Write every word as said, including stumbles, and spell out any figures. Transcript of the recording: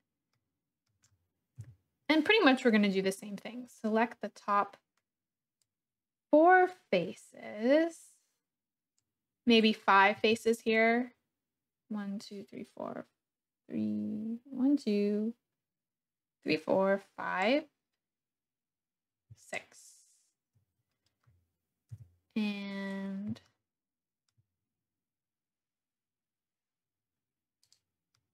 And pretty much we're going to do the same thing. Select the top four faces, maybe five faces here. One, two, three, four, three, one, two, three, four, five, six. And